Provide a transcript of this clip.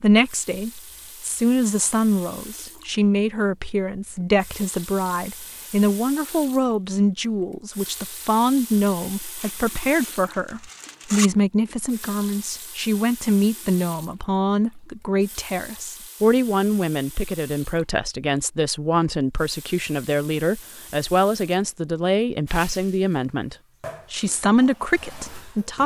The next day, as soon as the sun rose, she made her appearance, decked as a bride, in the wonderful robes and jewels which the fond gnome had prepared for her. In these magnificent garments, she went to meet the gnome upon the great terrace. 41 women picketed in protest against this wanton persecution of their leader, as well as against the delay in passing the amendment. She summoned a cricket and